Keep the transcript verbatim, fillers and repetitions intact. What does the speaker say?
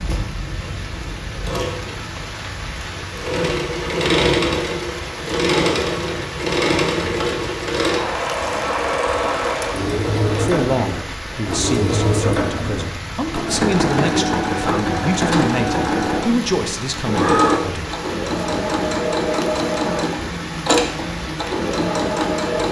Before long, we were seen as we were thrown into prison. On passing into the next room, we found a beautiful native who rejoiced at his coming into the body.